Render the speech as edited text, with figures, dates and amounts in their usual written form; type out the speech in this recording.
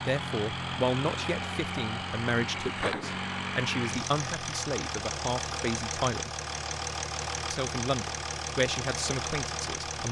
Therefore, while not yet 15, a marriage took place, and she was the unhappy slave of a half-crazy tyrant. Herself in London, where she had some acquaintances